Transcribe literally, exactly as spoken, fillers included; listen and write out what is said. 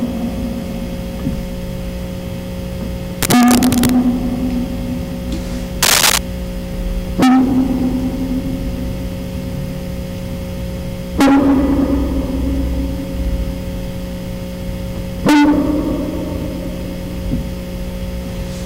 (no speech)